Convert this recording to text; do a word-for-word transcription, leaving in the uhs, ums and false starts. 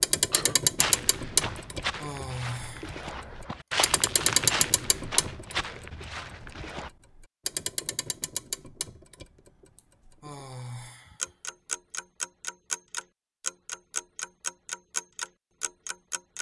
(no speech)